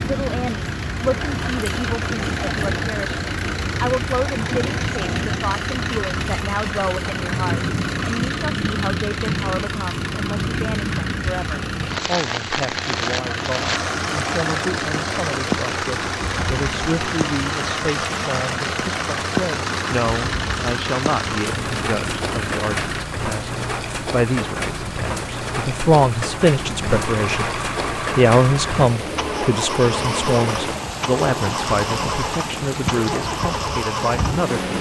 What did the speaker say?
Little Annie, look and see the evil things that you have cherished. I will clothe in fitting shapes the thoughts and feelings that now dwell within your heart, and you shall see how great their power becomes unless you banish them forever. Oh, the hefty wild boss. And some of it and some of this basket, that is swiftly leave a space of time that is but dead. No, I shall not be able to judge of the art of the master by these rites and manners. But the throng has finished its preparation. The hour has come to disperse in swarms. The labyrinth's fight of the protection of the brood is complicated by another